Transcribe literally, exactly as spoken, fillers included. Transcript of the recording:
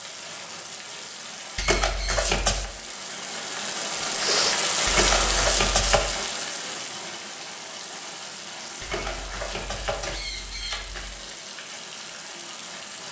(no speech)